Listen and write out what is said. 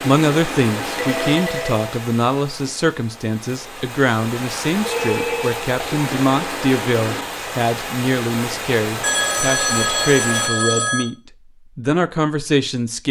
Among other things, we came to talk of the Nautilus's circumstances aground in the same strait where Captain Dumont d'Urville had nearly miscarried, passionate craving for red meat. Then our conversation skimmed